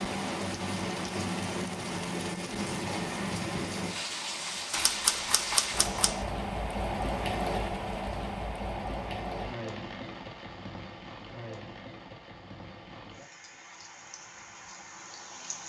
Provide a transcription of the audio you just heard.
(no speech)